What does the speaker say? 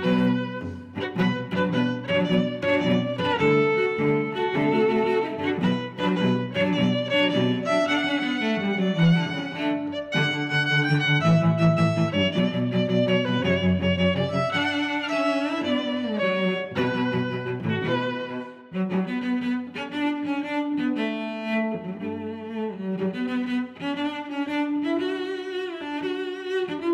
(no speech)